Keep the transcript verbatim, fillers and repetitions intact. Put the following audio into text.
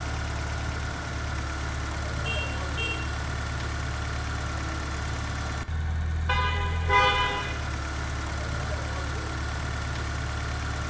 (no speech)